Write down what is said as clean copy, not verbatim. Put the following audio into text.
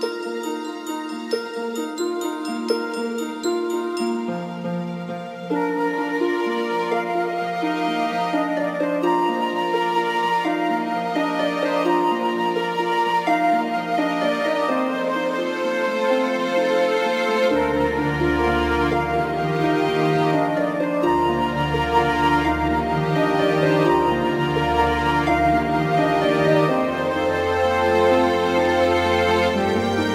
(no speech)